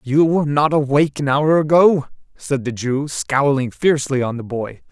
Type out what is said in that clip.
"You were not awake an hour ago?" said the Jew, scowling fiercely on the boy.